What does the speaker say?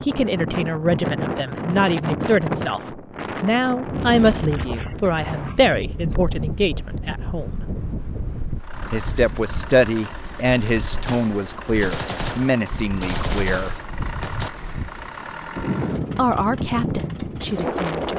he can entertain a regiment of them, and not even exert himself. Now I must leave you, for I have a very important engagement at home." His step was steady, and his tone was clear, menacingly clear. "Our captain," she declared to